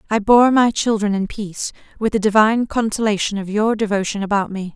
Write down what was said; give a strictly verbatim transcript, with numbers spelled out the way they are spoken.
I bore my children in peace, with the divine consolation of your devotion about me.